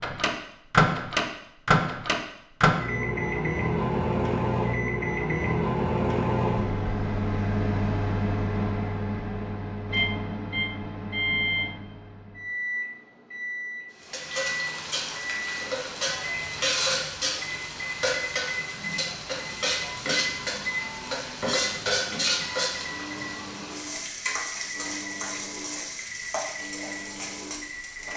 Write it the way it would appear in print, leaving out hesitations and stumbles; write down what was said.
(no speech)